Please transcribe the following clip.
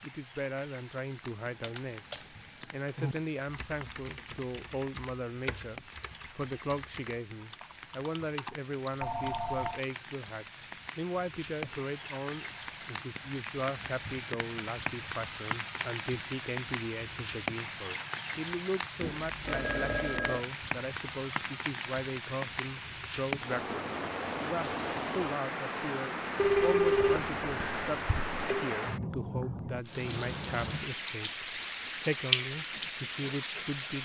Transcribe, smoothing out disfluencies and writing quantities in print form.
it is better than trying to hide our necks. And I certainly am thankful to old Mother Nature for the cloak she gave me. I wonder if every one of these 12 eggs will hatch. Meanwhile, Peter hurried on in his usual happy-go-lucky fashion until he came to the edge of the green forest. It looked so much like Lucky the Crow that I suppose this is why they call him Crow Dracula. It was so loud that Peter almost wanted to stop his ear to hope that they might have escaped. Secondly, to see which could be